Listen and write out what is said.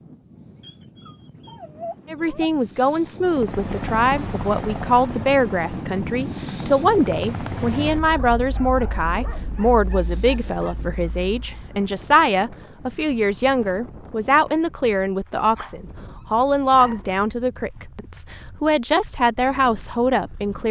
Everything was going smooth with the tribes of what we called the Beargrass country, till one day, when he and my brothers Mordecai, Mord was a big fella for his age, and Josiah, a few years younger, was out in the clearin' with the oxen, hauling logs down to the crick, who had just had their house hoed up and cleared